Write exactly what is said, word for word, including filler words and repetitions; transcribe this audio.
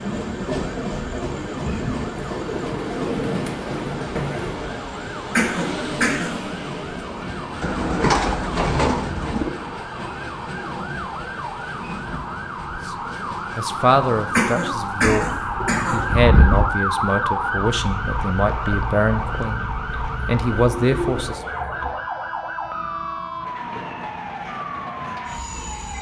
As father of the Duchess of York, he had an obvious motive for wishing that there might be a barren queen, and he was therefore suspicious.